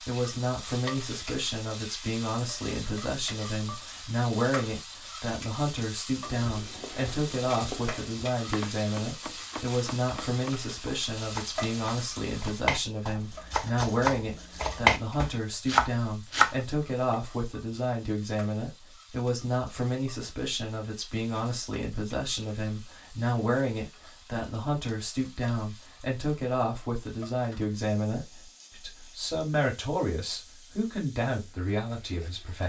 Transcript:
It was not from any suspicion of its being honestly in possession of him, now wearing it, that the hunter stooped down, and took it off with the design to examine it. It was not from any suspicion of its being honestly in possession of him, now wearing it, that the hunter stooped down, and took it off with the design to examine it. It was not from any suspicion of its being honestly in possession of him, now wearing it, that the hunter stooped down, and took it off with the design to examine it. Sir Meritorious, who can doubt the reality of his profession?